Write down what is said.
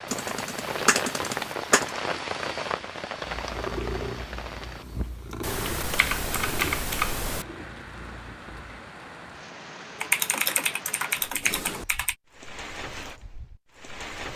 (no speech)